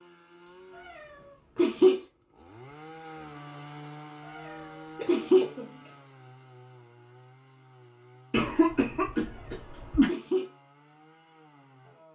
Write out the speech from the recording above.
(no speech)